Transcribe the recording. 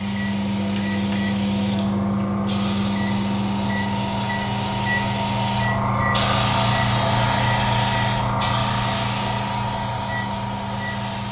(no speech)